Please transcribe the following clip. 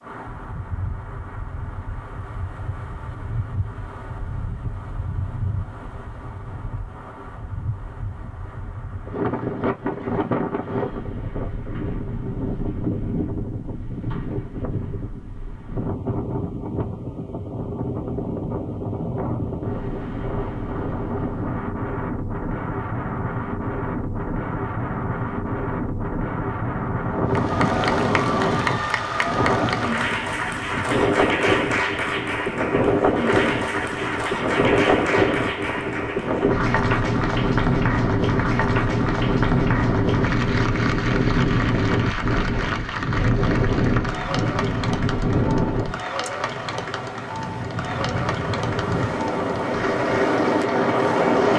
(no speech)